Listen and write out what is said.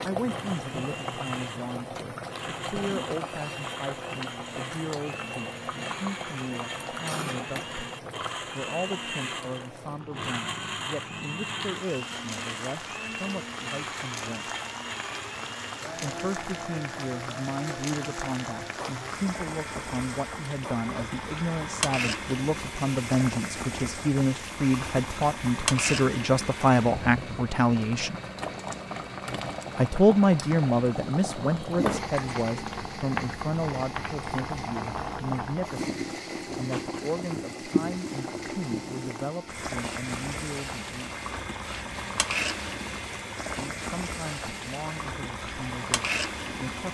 I went into the little town of Lawrenceburg, the clear, old-fashioned high street, the dear old street, the deep blue like a town in a dust picture, where all the tints are of a somber brown, yet in which there is, nevertheless, somewhat light and warmth. When first he came here, his mind brooded upon that, and he seemed to look upon what he had done as the ignorant savage would look upon the vengeance which his heathenish creed had taught him to consider a justifiable act of retaliation. I told my dear mother that Miss Wentworth's head was, from a phrenological point of view, magnificent, and that the organs of time and tune were developed to an unusual degree. Sometimes long into the